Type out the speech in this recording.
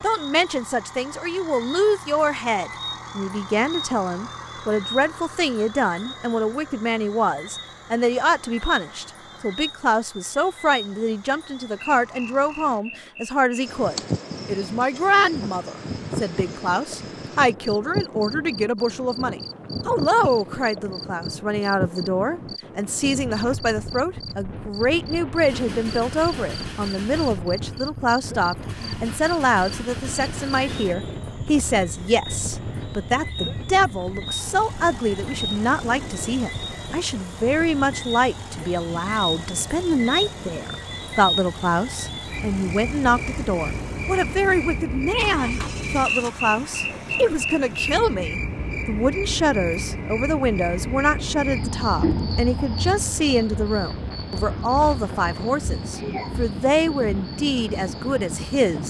Don't mention such things or you will lose your head." And he began to tell him what a dreadful thing he had done, and what a wicked man he was, and that he ought to be punished. So Big Klaus was so frightened that he jumped into the cart and drove home as hard as he could. "It is my grandmother," said Big Klaus. "I killed her in order to get a bushel of money." "Hello!" cried Little Klaus, running out of the door, and seizing the host by the throat. A great new bridge had been built over it, on the middle of which Little Klaus stopped and said aloud so that the sexton might hear, "He says yes, but that the devil looks so ugly that we should not like to see him. I should very much like to be allowed to spend the night there," thought Little Klaus, and he went and knocked at the door. "What a very wicked man," thought Little Klaus. "He was going to kill me." The wooden shutters over the windows were not shut at the top, and he could just see into the room, over all the 5 horses, for they were indeed as good as his.